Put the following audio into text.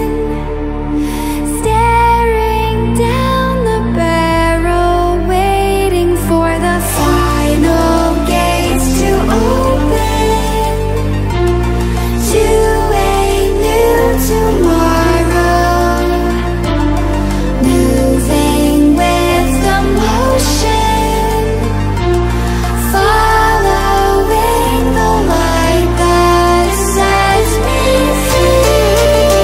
(no speech)